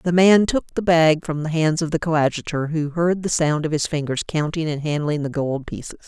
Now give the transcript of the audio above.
The man took the bag from the hands of the coadjutor, who heard the sound of his fingers counting and handling the gold pieces.